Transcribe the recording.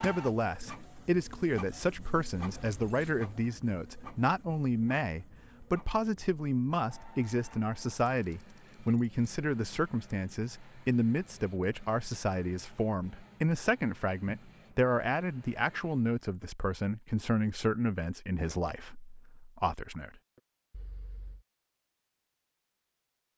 Nevertheless, it is clear that such persons as the writer of these notes not only may, but positively must exist in our society, when we consider the circumstances in the midst of which our society is formed. In the second fragment, there are added the actual notes of this person concerning certain events in his life. Author's note.